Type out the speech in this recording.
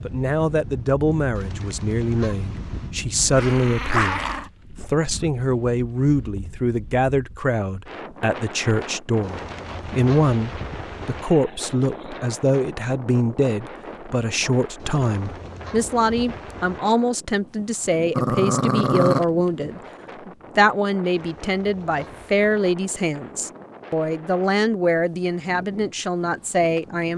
But now that the double marriage was nearly made, she suddenly appeared, thrusting her way rudely through the gathered crowd at the church door. In one, the corpse looked as though it had been dead but a short time. Miss Lottie, I'm almost tempted to say it pays to be ill or wounded. That one may be tended by fair ladies' hands. Boy, the land where the inhabitant shall not say, I am